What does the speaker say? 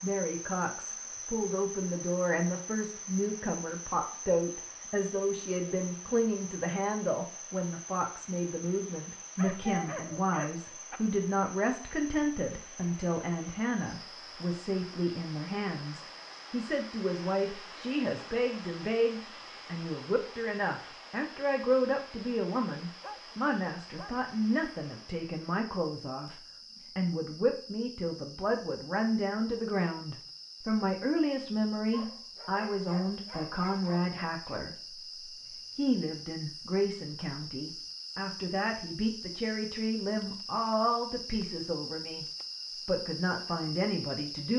Mary Cox pulled open the door, and the first newcomer popped out as though she had been clinging to the handle when the fox made the movement. McKim and Wise, who did not rest contented until Aunt Hannah was safely in their hands. He said to his wife, "She has begged and begged, and you have whipped her enough. After I growed up to be a woman, my master thought nothing of taking my clothes off, and would whip me till the blood would run down to the ground. From my earliest memory, I was owned by Conrad Hackler. He lived in Grayson County. After that, he beat the cherry tree limb all to pieces over me, but could not find anybody to do